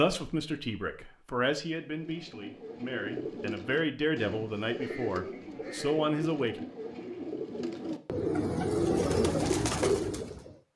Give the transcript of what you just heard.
Thus with Mr. Tebrick, for as he had been beastly, merry, and a very daredevil the night before, so on his awakening